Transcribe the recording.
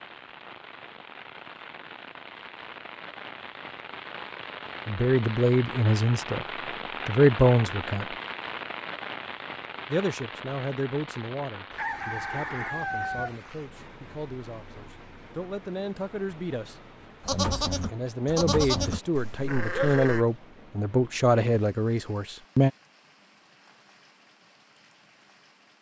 and buried the blade in his instep. The very bones were cut. The other ships now had their boats in the water, and as Captain Coffin saw them approach, he called to his officers, "Don't let the Nantucketers beat us." And as the man obeyed, the steward tightened the turn on the rope, and the boat shot ahead like a racehorse.